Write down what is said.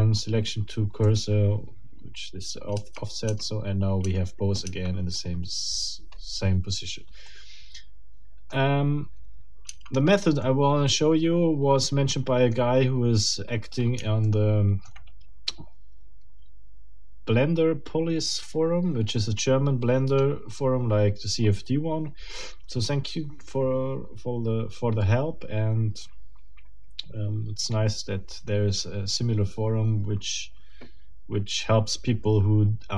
selection to cursor, which is offset. So, and now we have both again in the same position. The method I want to show you was mentioned by a guy who is acting on the Blender Police forum, which is a German Blender forum like the CFD one. So thank you for the help, and it's nice that there is a similar forum which helps people who